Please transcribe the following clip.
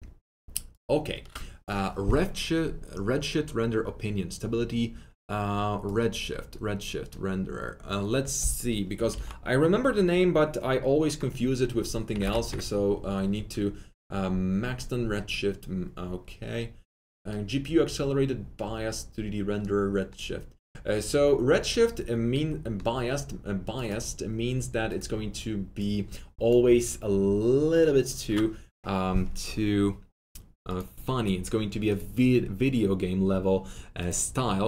Okay, Redshift render opinion stability. Redshift renderer. Let's see, because I remember the name, but I always confuse it with something else. So I need to Maxton Redshift. Okay, GPU accelerated biased 3D renderer Redshift. So Redshift biased means that it's going to be always a little bit too funny. It's going to be a video game level style.